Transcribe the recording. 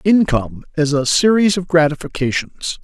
Income is a series of gratifications.